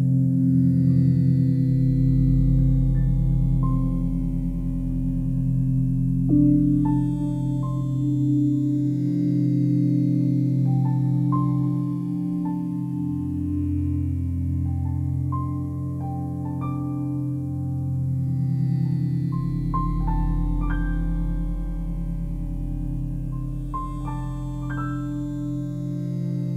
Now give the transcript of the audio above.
(no speech)